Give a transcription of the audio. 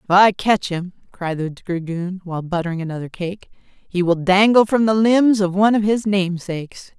"If I catch him," cried the dragoon, while buttering another cake, "he will dangle from the limbs of one of his namesakes.